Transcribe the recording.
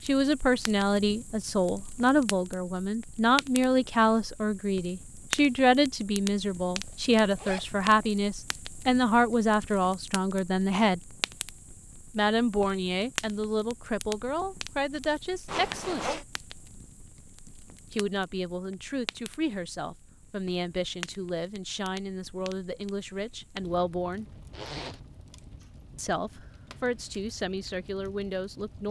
She was a personality, a soul, not a vulgar woman, not merely callous or greedy. She dreaded to be miserable. She had a thirst for happiness, and the heart was after all stronger than the head. Madame Bornier and the little cripple girl? Cried the Duchess. Excellent! She would not be able in truth to free herself from the ambition to live and shine in this world of the English rich and well-born. For its 2 semicircular windows looked